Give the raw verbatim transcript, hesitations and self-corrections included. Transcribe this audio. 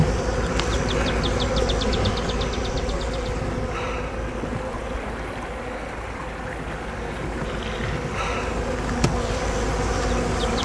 (no speech)